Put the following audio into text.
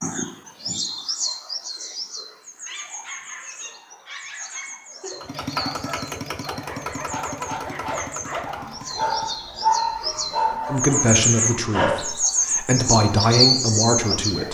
Confession of the truth, and by dying a martyr to it.